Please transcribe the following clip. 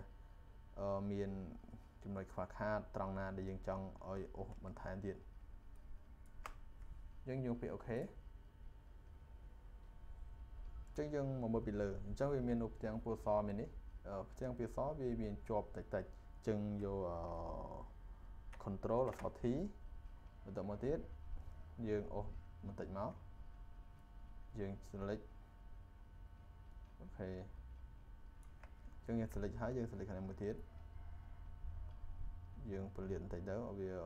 miền chúng lại khoa khát trong na để dừng trong ôi mình thay điện nhưng nhiều bị ok chứ nhưng mà bị lừa cho vì miền úc tiếng po so mình ấy tiếng po so vì miền chộp tạch chừng vô control là khó thí mình tập một tiết dừng mình tạch máu dừng select ok cho nên select hai dừng select này một tiết dừng phần liền tạch đó ở